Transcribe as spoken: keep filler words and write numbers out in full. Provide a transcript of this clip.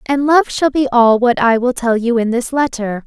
and love shall be all what I will tell you in this letter.